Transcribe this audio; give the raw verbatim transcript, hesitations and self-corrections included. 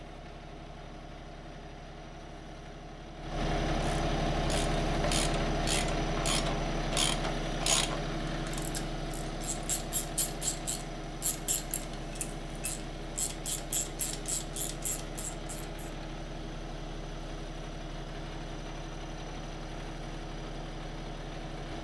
(no speech)